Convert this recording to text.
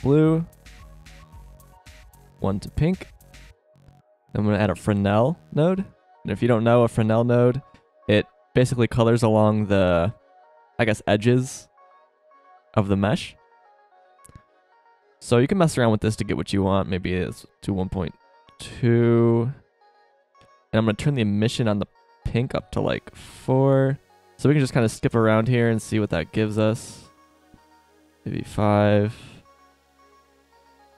blue. 1 to pink. I'm going to add a Fresnel node. And if you don't know a Fresnel node, it basically colors along the, I guess, edges of the mesh. So you can mess around with this to get what you want. Maybe it's to 1.2. And I'm going to turn the emission on the pink up to like 4. So we can just kind of skip around here and see what that gives us. Maybe 5.